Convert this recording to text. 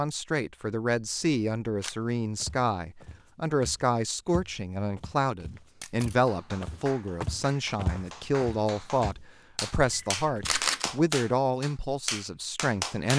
on straight for the Red Sea under a serene sky, under a sky scorching and unclouded, enveloped in a fulgur of sunshine that killed all thought, oppressed the heart, withered all impulses of strength and energy.